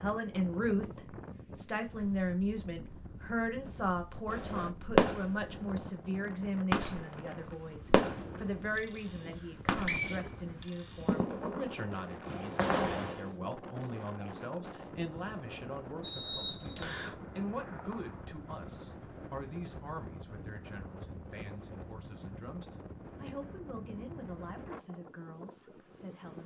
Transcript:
Helen and Ruth, stifling their amusement, heard and saw poor Tom put through a much more severe examination than the other boys, for the very reason that he had come dressed in his uniform. The rich are not at ease and spend their wealth only on themselves and lavish it on works of public utility. And what good to us are these armies with their generals and bands and horses and drums? I hope we will get in with a lively set of girls, said Helen